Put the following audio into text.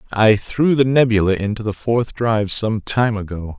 I threw the nebula into the 4th drive some time ago.